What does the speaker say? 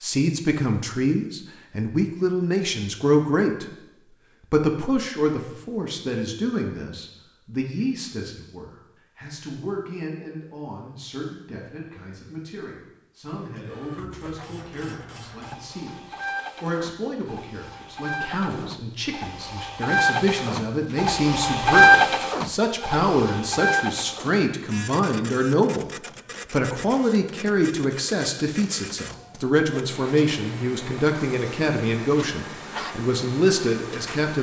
Seeds become trees, and weak little nations grow great. But the push or the force that is doing this, the yeast as it were, has to work in and on certain definite kinds of material. Some had over-trustful characters like the seals, or exploitable characters like cows and chickens, and their exhibitions of it may seem superb. Such power and such restraint combined are noble, but a quality carried to excess defeats itself. The regiment's formation, he was conducting an academy in Goshen, and was enlisted as captain